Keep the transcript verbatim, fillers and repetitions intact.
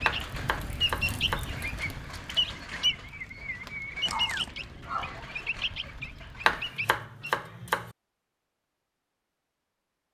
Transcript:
(no speech)